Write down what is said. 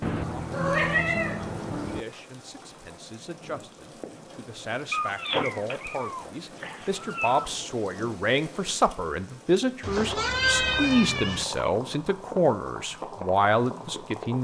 Fish and 6 pences adjusted. To the satisfaction of all parties, Mr. Bob Sawyer rang for supper, and the visitors squeezed themselves into corners while it was getting